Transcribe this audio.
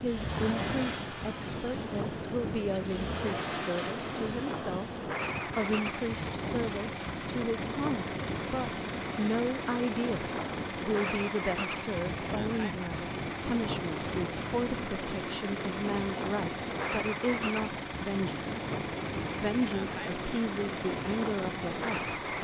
His increased expertness will be of increased service to himself, of increased service to his clients, but no idea will be the better served by reason of it. Punishment is for the protection of man's rights, but it is not vengeance. Vengeance appeases the anger of the heart,